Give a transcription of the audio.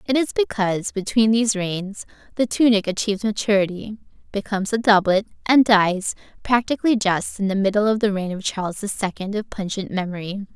It is because between these reigns, the tunic achieves maturity, becomes a doublet, and dies practically just in the middle of the reign of Charles II of pungent memory.